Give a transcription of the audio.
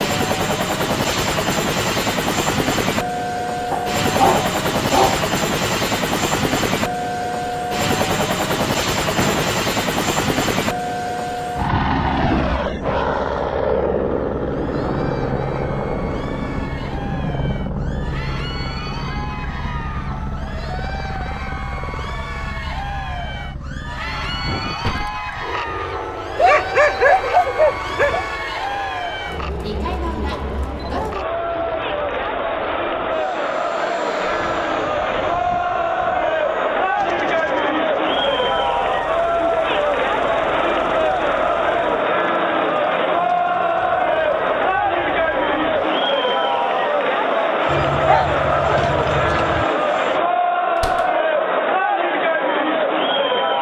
(no speech)